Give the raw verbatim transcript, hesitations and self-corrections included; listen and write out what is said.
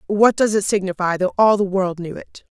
What does it signify that all the world knew it?